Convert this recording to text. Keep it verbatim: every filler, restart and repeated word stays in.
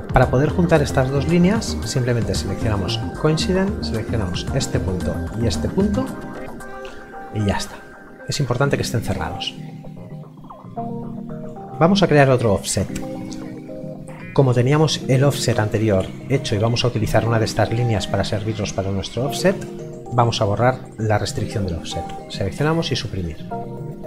Para poder juntar estas dos líneas, simplemente seleccionamos Coincident, seleccionamos este punto y este punto y ya está. Es importante que estén cerrados. Vamos a crear otro offset. Como teníamos el offset anterior hecho y vamos a utilizar una de estas líneas para servirnos para nuestro offset, vamos a borrar la restricción del offset. Seleccionamos y suprimir.